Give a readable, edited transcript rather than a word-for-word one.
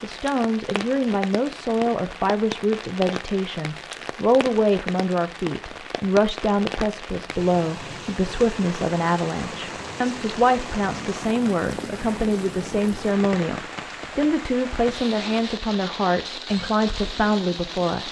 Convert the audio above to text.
The stones, adhering by no soil or fibrous roots of vegetation, rolled away from under our feet and rushed down the precipice below with the swiftness of an avalanche. His wife pronounced the same words, accompanied with the same ceremonial. Then the two, placing their hands upon their hearts, inclined profoundly before us.